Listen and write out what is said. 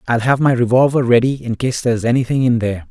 I'll have my revolver ready in case there's anything in there.